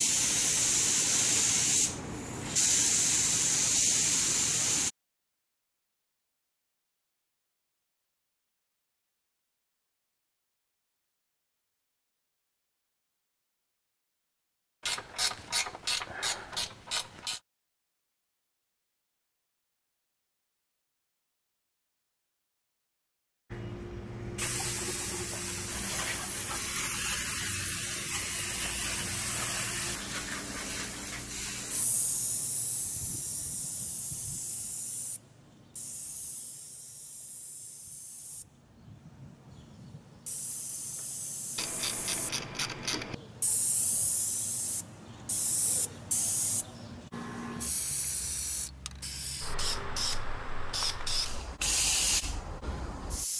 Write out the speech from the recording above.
(no speech)